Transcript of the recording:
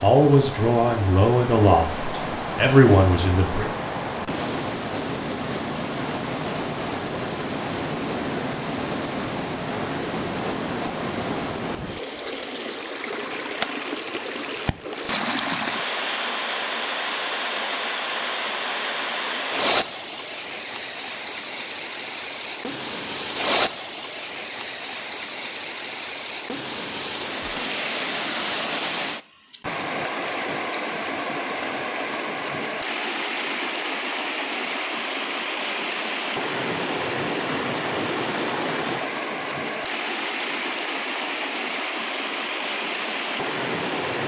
All was drawn low and aloft. Everyone was in the brig.